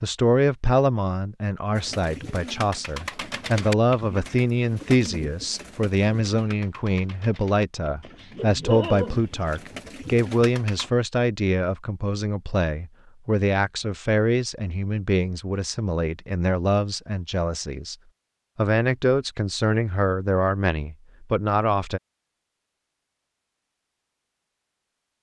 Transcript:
the story of Palamon and Arcite by Chaucer, and the love of Athenian Theseus for the Amazonian queen Hippolyta, as told by Plutarch, gave William his first idea of composing a play where the acts of fairies and human beings would assimilate in their loves and jealousies. Of anecdotes concerning her there are many, but not often